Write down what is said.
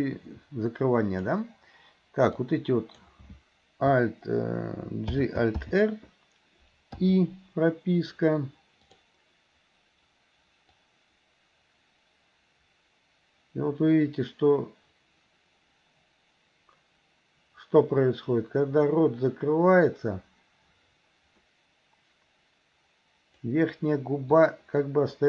закрывания, да? Так, вот эти вот Alt-G, Alt-R и прописка. И вот вы видите, что происходит, когда рот закрывается, верхняя губа как бы остается